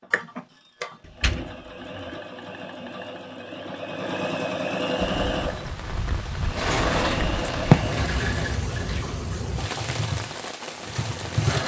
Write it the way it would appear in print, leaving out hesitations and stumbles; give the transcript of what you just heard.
(no speech)